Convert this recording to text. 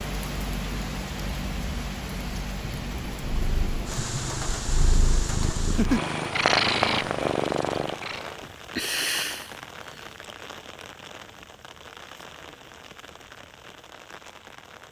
(no speech)